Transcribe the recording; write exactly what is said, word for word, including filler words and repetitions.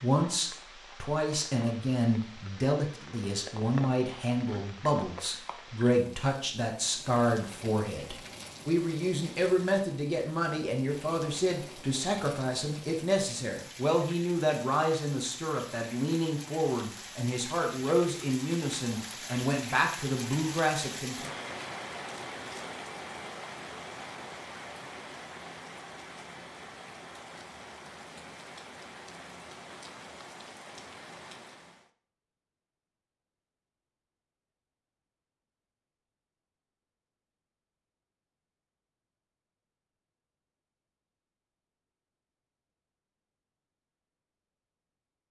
once, twice, and again, delicately as one might handle bubbles, Greg touched that scarred forehead. We were using every method to get money, and your father said to sacrifice him if necessary. Well, he knew that rise in the stirrup, that leaning forward, and his heart rose in unison and went back to the bluegrass of Kentucky.